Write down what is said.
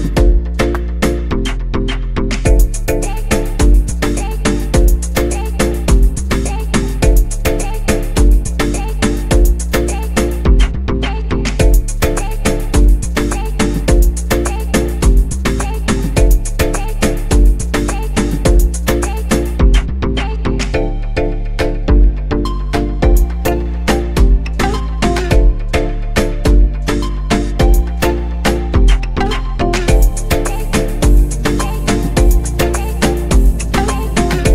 (no speech)